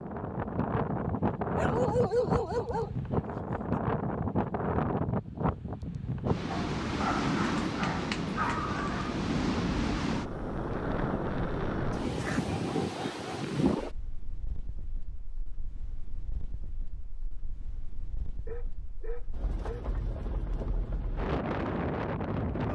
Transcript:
(no speech)